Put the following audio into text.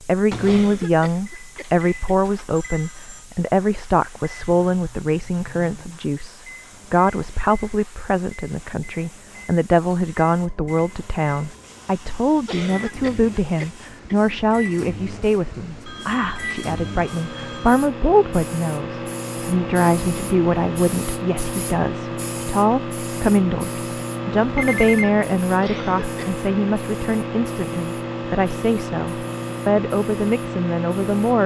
Every green was young, every pore was open, and every stalk was swollen with the racing currents of juice. God was palpably present in the country, and the devil had gone with the world to town. "I told you never to allude to him, nor shall you if you stay with me. Ah," she added, brightening, "Farmer Boldwood knows. And he drives me to do what I wouldn't. Yes, he does. Tall, come indoors. Jump on the bay mare and ride across and say he must return instantly, that I say so. Fed over the mixen, then over the moor,